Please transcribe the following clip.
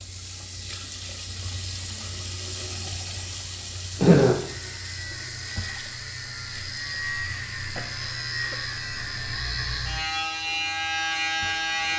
(no speech)